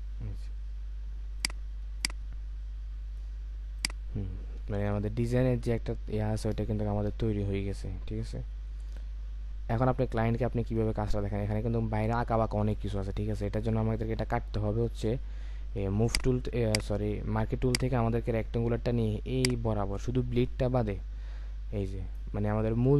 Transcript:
মানে আমাদের ডিজাইনের যে একটা আছে ওইটা কিন্তু আমাদের তৈরি হয়ে গেছে। ঠিক আছে, এখন আপনি ক্লায়েন্টকে আপনি কীভাবে কাজটা দেখেন, এখানে কিন্তু বাইরে আঁকা বাঁকা অনেক কিছু আছে। ঠিক আছে, এটার জন্য আমাদেরকে এটা কাটতে হবে হচ্ছে মুভ টুল, মার্কেট টুল থেকে আমাদেরকে রেক্ট্যাঙ্গুলারটা নিয়ে এই বরাবর শুধু ব্লিডটা বাদে এই যে মানে আমাদের মূল